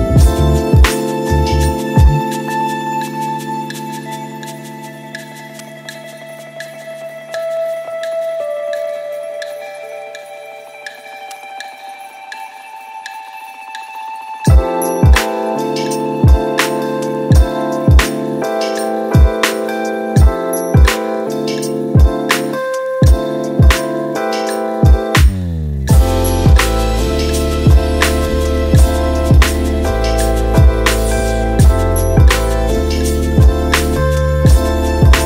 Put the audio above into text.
(no speech)